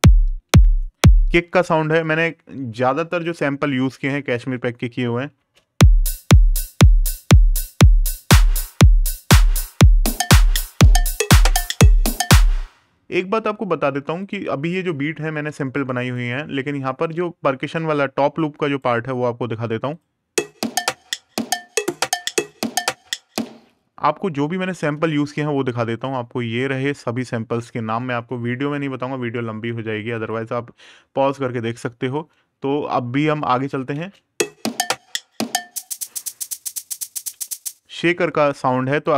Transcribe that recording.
Kick का sound है, मैंने ज़्यादातर जो सैंपल यूज़ किए हैं कैशमीर पैक के किए हुए हैं। एक बात आपको बता देता हूँ कि अभी ये जो बीट है मैंने सिंपल बनाई हुई है, लेकिन यहाँ पर जो परकशन वाला टॉप लूप का जो पार्ट है वो आपको दिखा देता हूँ। आपको जो भी मैंने सैंपल यूज़ किए हैं वो दिखा देता हूँ। आपको ये रहे सभी सैंपल्स के नाम, मैं आपको वीडियो में नहीं बताऊँगा, वीडियो लंबी हो जाएगी, अदरवाइज़ आप पॉज करके देख सकते हो। तो अब भी हम आगे चलते हैं। शेकर का साउंड है, तो